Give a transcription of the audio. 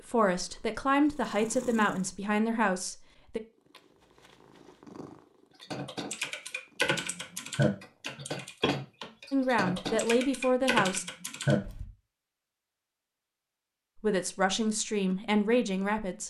forest that climbed the heights of the mountains behind their house. The ground that lay before the house, with its rushing stream and raging rapids.